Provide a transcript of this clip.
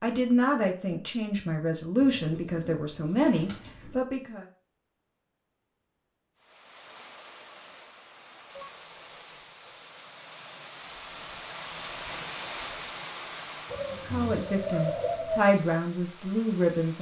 I did not, I think, change my resolution because there were so many, but because... Call it victim, tied round with blue ribbons